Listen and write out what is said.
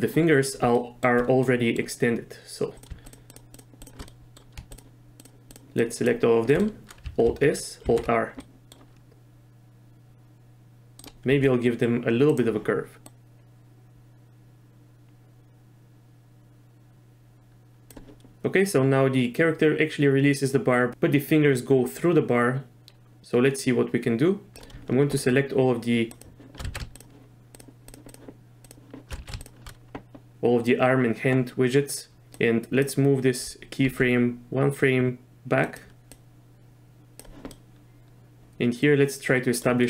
the fingers are already extended. So let's select all of them, Alt S, Alt R. Maybe I'll give them a little bit of a curve. Okay, so now the character actually releases the bar, but the fingers go through the bar. So let's see what we can do. I'm going to select all of the arm and hand widgets, and let's move this keyframe one frame back. And here let's try to establish